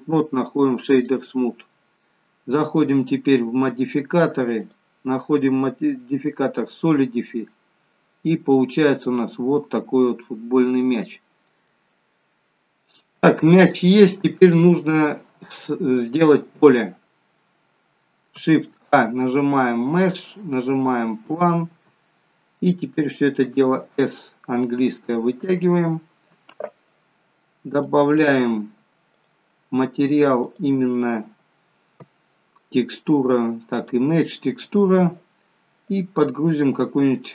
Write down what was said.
нот находим шейдер Smooth. Заходим теперь в модификаторы. Находим модификатор Solidify. И получается у нас вот такой вот футбольный мяч. Так, мяч есть. Теперь нужно сделать поле. Shift-A, нажимаем Mesh, нажимаем план. И теперь все это дело X английское вытягиваем. Добавляем материал именно текстура, так, Image текстура. И подгрузим какую-нибудь